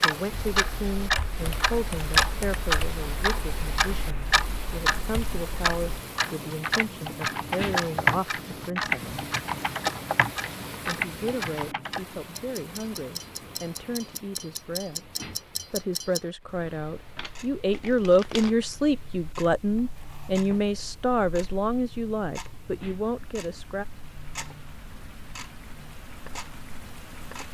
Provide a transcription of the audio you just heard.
They went to the king and told him that Hereford was a wicked magician who had come to the palace with the intention of carrying off the princess. When he did awake, he felt very hungry and turned to eat his bread. But his brothers cried out, "You ate your loaf in your sleep, you glutton, and you may starve as long as you like, but you won't get a scrap